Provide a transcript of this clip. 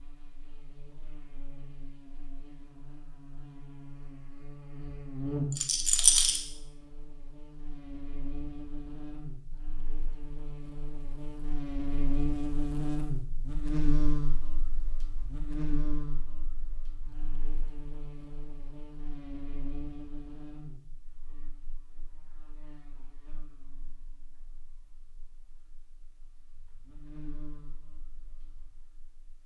(no speech)